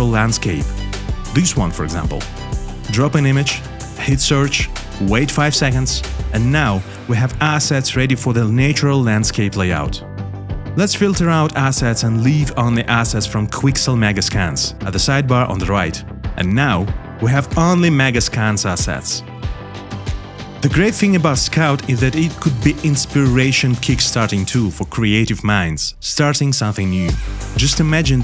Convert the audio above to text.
landscape. This one, for example. Drop an image, hit search, wait 5 seconds, and now we have assets ready for the natural landscape layout. Let's filter out assets and leave only assets from Quixel Megascans at the sidebar on the right. And now we have only Megascans assets. The great thing about Scout is that it could be inspiration kickstarting tool for creative minds starting something new. Just imagine